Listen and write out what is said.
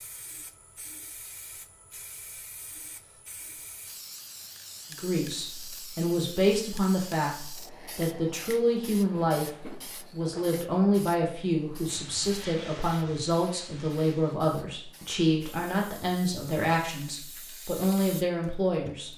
Greece, and was based upon the fact that the truly human life was lived only by a few who subsisted upon the results of the labor of others. Achieved are not the ends of their actions, but only of their employers.